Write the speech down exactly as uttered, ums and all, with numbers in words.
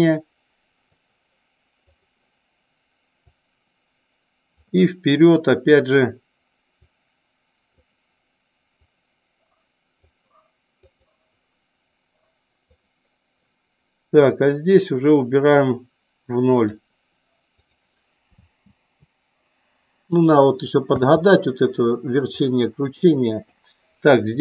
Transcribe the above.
И вперед, опять же. Так, а здесь уже убираем в ноль. Ну, надо вот еще подгадать вот это верчение, кручение. Так, здесь